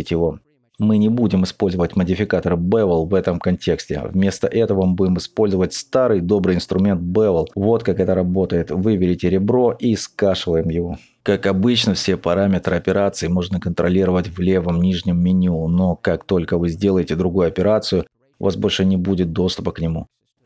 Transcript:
его. Мы не будем использовать модификатор Bevel в этом контексте. Вместо этого мы будем использовать старый добрый инструмент Bevel. Вот как это работает. Выберите ребро и скашиваем его. Как обычно, все параметры операции можно контролировать в левом нижнем меню, но как только вы сделаете другую операцию, у вас больше не будет доступа к нему.